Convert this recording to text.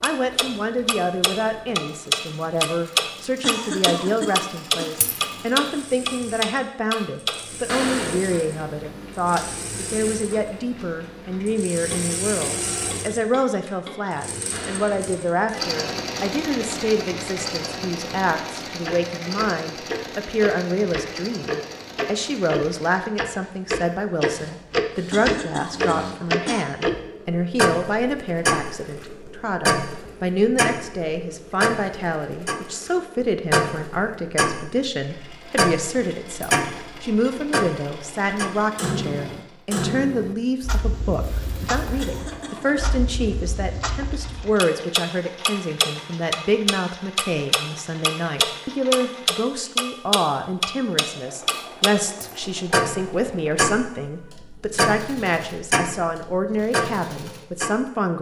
I went from one to the other without any system whatever, searching for the ideal resting place, and often thinking that I had found it, but only wearying of it at the thought that there was a yet deeper and dreamier inner world. As I rose, I fell flat, and what I did thereafter, I did in a state of existence whose acts, to the awakened mind, appear unrealistic dream. As she rose, laughing at something said by Wilson, the drug glass dropped from her hand, and her heel, by an apparent accident, trod on. By noon the next day, his fine vitality, which so fitted him for an Arctic expedition, had reasserted itself. She moved from the window, sat in a rocking chair, and turned the leaves of a book without reading. The first and chief is that tempest of words which I heard at Kensington from that big-mouthed Mackay on the Sunday night. Regular ghostly awe and timorousness, lest she should sink with me or something. But striking matches, I saw an ordinary cabin with some fungi